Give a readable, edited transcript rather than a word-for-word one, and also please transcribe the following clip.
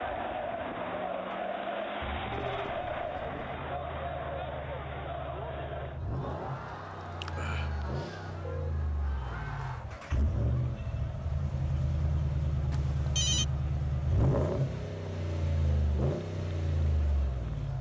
(no speech)